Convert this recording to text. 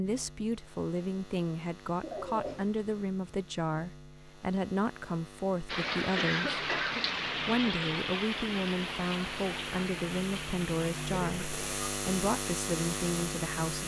This beautiful living thing had got caught under the rim of the jar, and had not come forth with the others. One day a weeping woman found hope under the rim of Pandora's jar, and brought this living thing into the house of